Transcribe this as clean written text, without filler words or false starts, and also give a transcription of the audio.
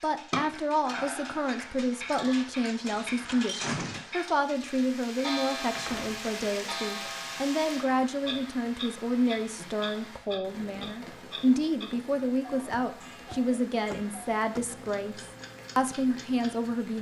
But after all, this occurrence produced but little change in Elsie's condition. Her father treated her a little more affectionately for a day or two, and then gradually returned to his ordinary stern, cold manner. Indeed, before the week was out, she was again in sad disgrace, clasping her hands over her